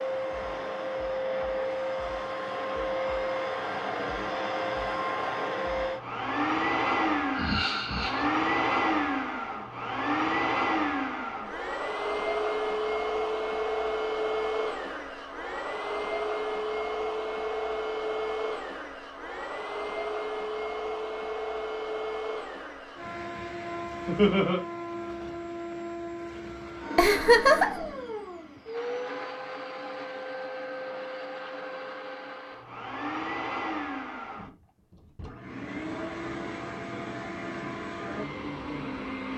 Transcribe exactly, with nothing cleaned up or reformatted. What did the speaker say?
(no speech)